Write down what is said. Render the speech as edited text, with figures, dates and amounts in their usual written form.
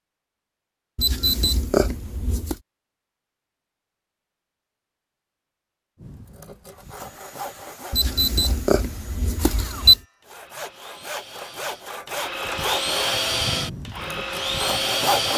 (no speech)